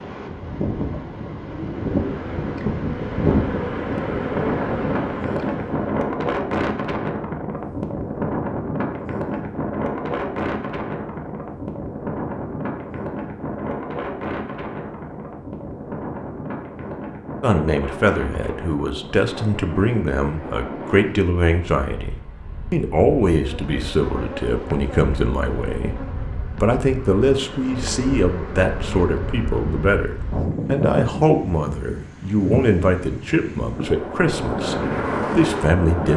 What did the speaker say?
Son named Featherhead, who was destined to bring them a great deal of anxiety. I mean, always to be civil to Tip when he comes in my way, but I think the less we see of that sort of people, the better. And I hope, Mother, you won't invite the Chipmunks at Christmas. This family dinner